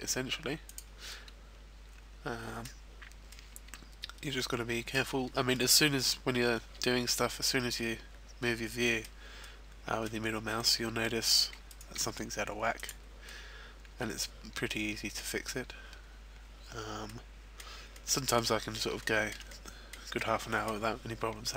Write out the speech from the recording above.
essentially. You just got to be careful. I mean, when you're doing stuff, as soon as you move your view with your middle mouse, you'll notice that something's out of whack, and it's pretty easy to fix it. Sometimes I can sort of go a good half an hour without any problems